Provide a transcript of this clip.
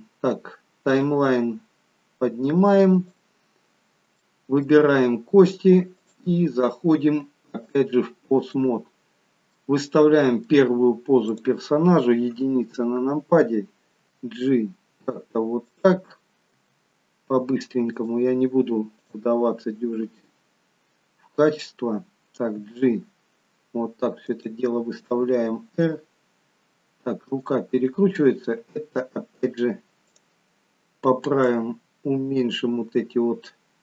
Так, таймлайн поднимаем, выбираем кости и заходим опять же в пост-мод. Выставляем первую позу персонажа, единица на нампаде, G, как-то вот так, по-быстренькому, я не буду вдаваться дюжить в качество. Так, G, вот так все это дело выставляем, R. Так, рука перекручивается, это опять же поправим, уменьшим вот эти вот